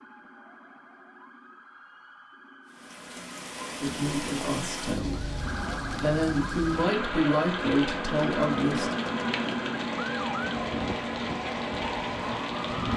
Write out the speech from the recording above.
It means an us tone. And you might be likely to tell August